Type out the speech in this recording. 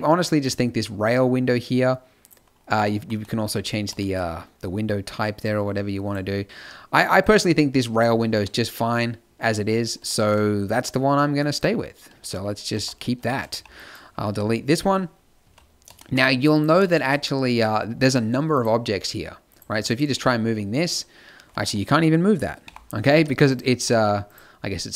I honestly just think this rail window here, you can also change the window type there or whatever you want to do. I personally think this rail window is just fine as it is, so that's the one I'm going to stay with. So let's just keep that. I'll delete this one. Now you'll know that actually there's a number of objects here, right? So if you just try moving this, actually you can't even move that, okay? Because it's I guess it's